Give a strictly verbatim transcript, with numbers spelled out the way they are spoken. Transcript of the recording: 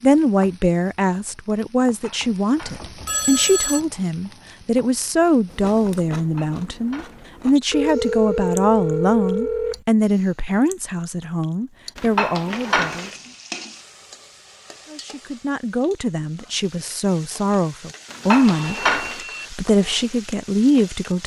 Then the White Bear asked what it was that she wanted, and she told him that it was so dull there in the mountain, and that she had to go about all alone, and that in her parents' house at home there were all her brothers. She could not go to them, that she was so sorrowful or money, but that if she could get leave to go